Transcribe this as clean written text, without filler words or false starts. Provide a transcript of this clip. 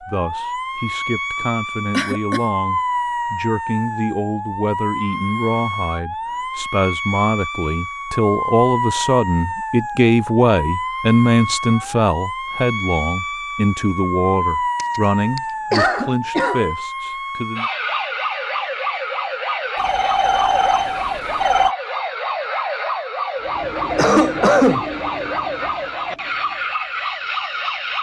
Thus, he skipped confidently along, jerking the old weather-eaten rawhide spasmodically, till all of a sudden it gave way, and Manston fell headlong into the water, running with clenched fists to the...